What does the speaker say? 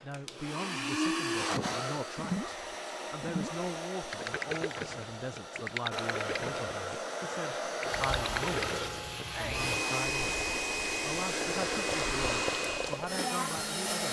Now, beyond the second desert there are no tracks, and there is no water in all the 7 deserts that lie beyond Bethlehem. He said, I know that I am Alas, that I took this road, for had I gone back any other